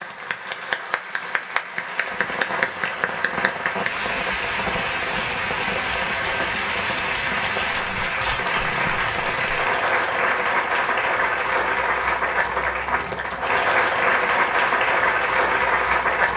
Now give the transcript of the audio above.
(no speech)